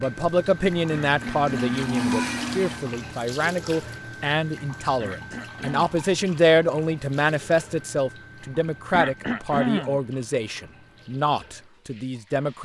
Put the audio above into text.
But public opinion in that part of the Union was fearfully tyrannical and intolerant, and opposition dared only to manifest itself to Democratic Party organization, not to these Democratic